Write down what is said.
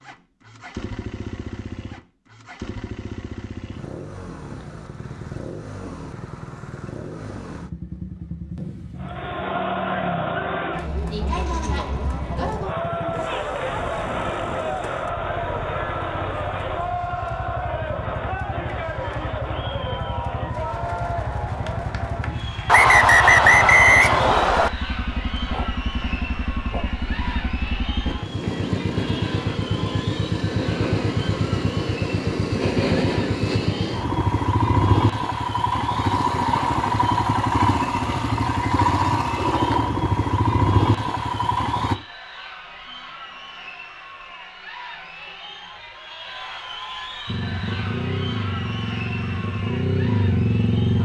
(no speech)